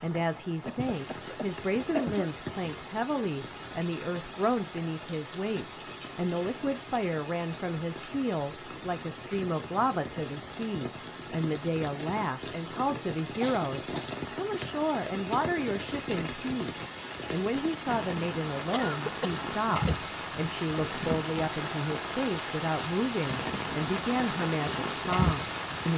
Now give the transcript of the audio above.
and as he sank, his brazen limbs clanked heavily, and the earth groaned beneath his weight, and the liquid fire ran from his heel like a stream of lava to the sea. And Medea laughed and called to the heroes, "Come ashore and water your ship in peace." And when he saw the maiden alone, he stopped, and she looked boldly up into his face without moving, and began her magic song.